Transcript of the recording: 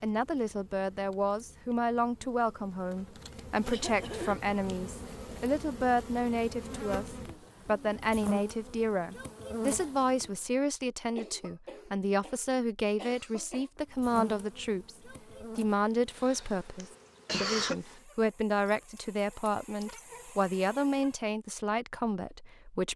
Another little bird there was, whom I longed to welcome home and protect from enemies. A little bird no native to us, but than any native dearer. This advice was seriously attended to, and the officer who gave it received the command of the troops, demanded for his purpose. The division, who had been directed to their apartment, while the other maintained the slight combat, which